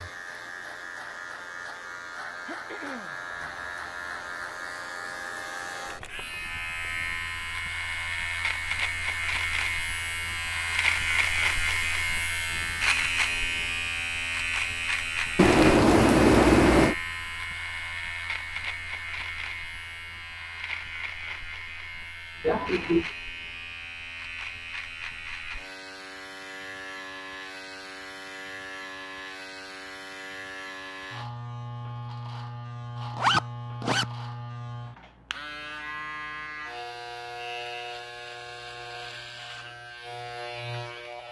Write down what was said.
(no speech)